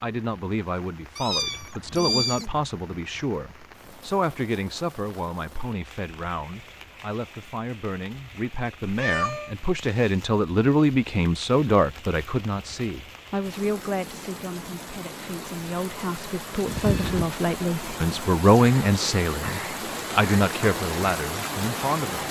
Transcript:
I did not believe I would be followed, but still it was not possible to be sure. So after getting supper while my pony fed round, I left the fire burning, repacked the mare, and pushed ahead until it literally became so dark that I could not see. I was real glad to see Jonathan's paddock fence in the old house we've thought so little of lately. Were rowing and sailing. I do not care for the latter, and am fond of them.